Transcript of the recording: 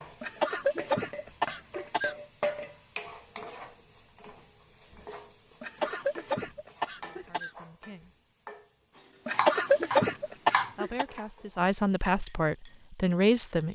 from the king. Albert cast his eyes on the passport, then raised them